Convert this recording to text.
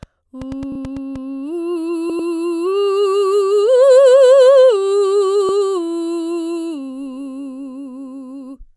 (no speech)